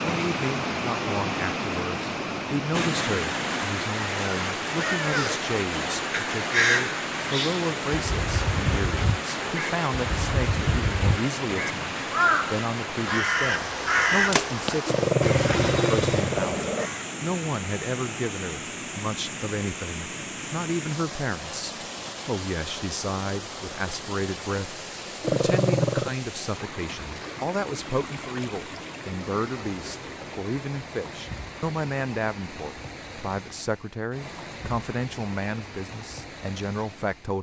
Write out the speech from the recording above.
Maybe, not long afterwards, he noticed her in his own home looking at his jades, particularly a row of bracelets and earrings. He found that the snakes were even more easily attacked than on the previous day. No less than 6 were killed in the first encounter. No one had ever given her much of anything, not even her parents. "Oh yes," she sighed, with aspirated breath, pretending a kind of suffocation. "All that was potent for evil, in bird or beast, or even in fish. You know my man Davenport, private secretary, confidential man of business, and general factotum?